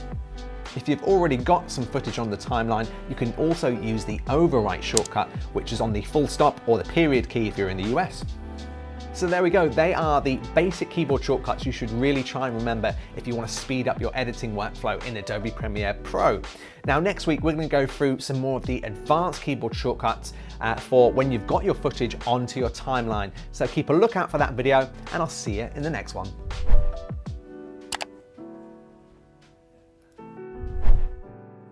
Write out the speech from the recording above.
If you've already got some footage on the timeline, you can also use the overwrite shortcut, which is on the full stop or the period key if you're in the US. So there we go, they are the basic keyboard shortcuts you should really try and remember if you want to speed up your editing workflow in Adobe Premiere Pro. Now next week we're going to go through some more of the advanced keyboard shortcuts for when you've got your footage onto your timeline. So keep a lookout for that video and I'll see you in the next one.